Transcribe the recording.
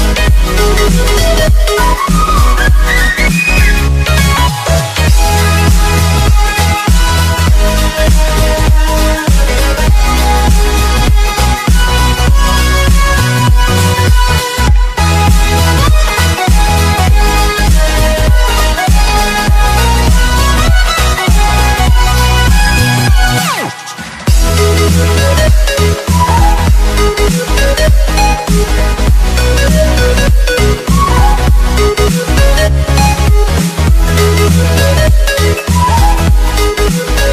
(no speech)